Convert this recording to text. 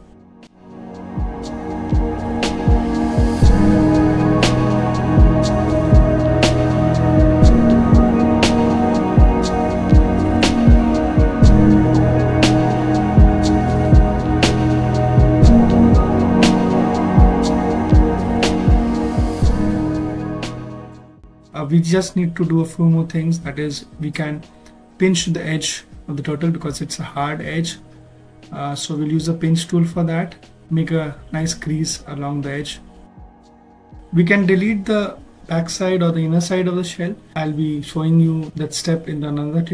We just need to do a few more things. That is, we can pinch the edge of the turtle because it's a hard edge. So we'll use a pinch tool for that. Make a nice crease along the edge. We can delete the backside or the inner side of the shell. I'll be showing you that step in another tutorial.